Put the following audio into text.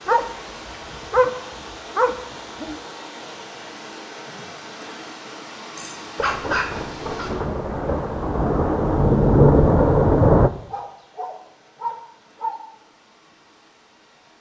(no speech)